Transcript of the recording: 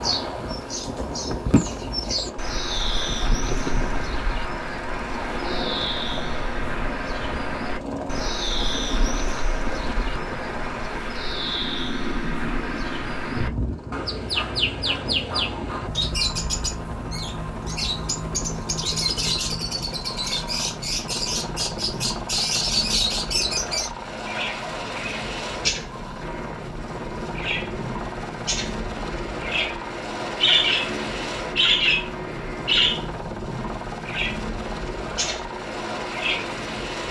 (no speech)